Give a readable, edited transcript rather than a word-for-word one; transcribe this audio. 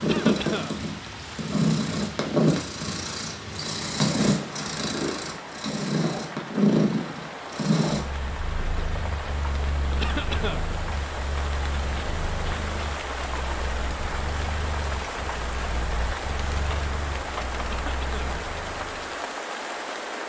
(no speech)